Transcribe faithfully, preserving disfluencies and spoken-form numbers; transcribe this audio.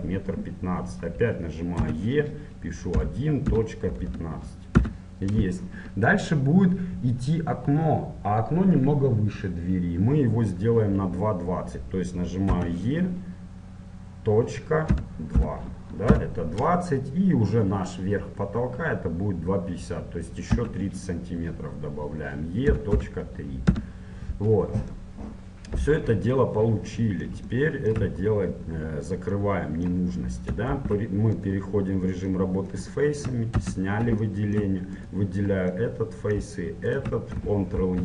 метр пятнадцать. Опять нажимаю Е, пишу один точка пятнадцать. Есть. Дальше будет идти окно, а окно немного выше двери. Мы его сделаем на два двадцать. То есть нажимаю Е, точка два. Да, это двадцать, и уже наш верх потолка это будет два пятьдесят, то есть еще тридцать сантиметров добавляем. Е, точка три. Вот. Все это дело получили. Теперь это дело э, закрываем ненужности. Да? Мы переходим в режим работы с фейсами, сняли выделение, выделяю этот фейс и этот, контрол